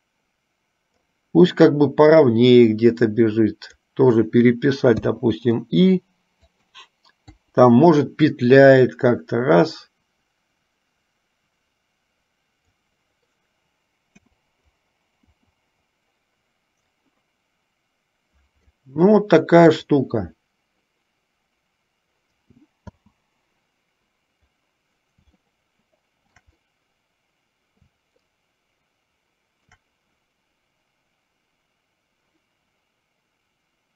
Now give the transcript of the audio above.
Пусть как бы поровнее где-то бежит. Тоже переписать, допустим, и там может петляет как-то раз. Ну вот такая штука.